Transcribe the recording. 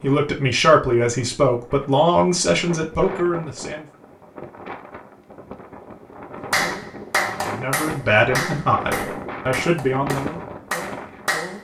He looked at me sharply as he spoke, but long sessions at poker in the sand... never batted an eye. I should be on the...